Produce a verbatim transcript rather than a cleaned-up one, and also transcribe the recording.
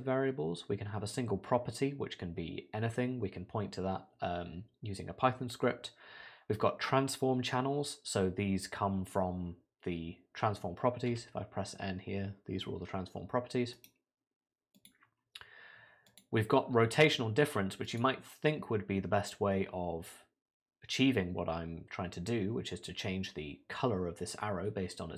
variables. We can have a single property, which can be anything. We can point to that um, using a Python script. We've got transform channels, so these come from the transform properties. If I press N here, these are all the transform properties. We've got rotational difference, which you might think would be the best way of achieving what I'm trying to do, which is to change the color of this arrow based on its